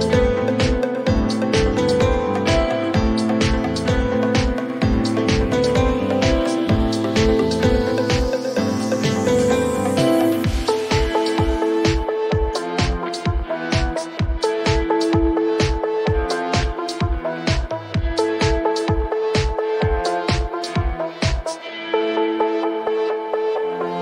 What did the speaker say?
(no speech)